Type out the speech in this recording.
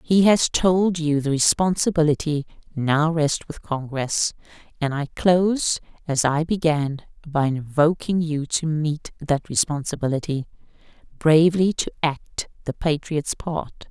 He has told you the responsibility now rests with Congress, and I close, as I began, by invoking you to meet that responsibility, bravely to act the patriot's part,